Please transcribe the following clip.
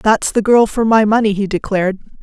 "That's the girl for my money," he declared.